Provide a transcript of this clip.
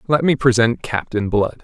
Let me present Captain Blood.